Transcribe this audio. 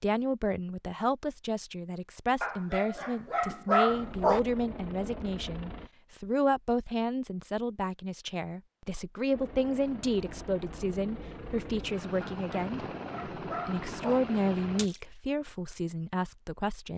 Daniel Burton with a helpless gesture that expressed embarrassment, dismay, bewilderment, and resignation, threw up both hands and settled back in his chair. "Disagreeable things indeed," exploded Susan, her features working again. An extraordinarily meek, fearful Susan asked the question.